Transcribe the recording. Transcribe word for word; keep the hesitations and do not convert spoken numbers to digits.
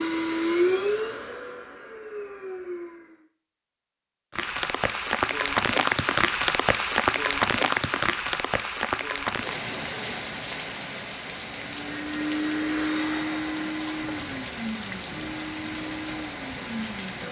(no speech)